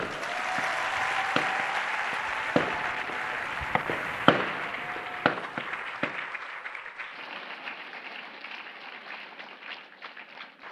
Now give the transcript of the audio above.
(no speech)